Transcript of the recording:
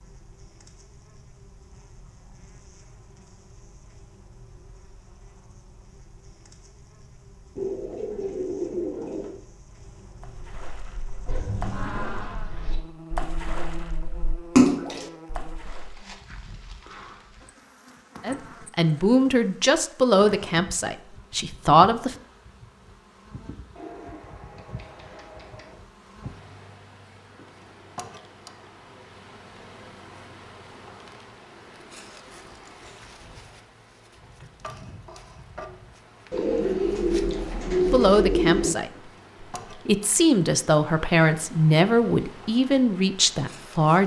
And boomed her just below the campsite. She thought of the... below the campsite. It seemed as though her parents never would even reach that far